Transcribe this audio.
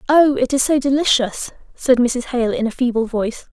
"Oh, it is so delicious," said Mrs. Hale in a feeble voice.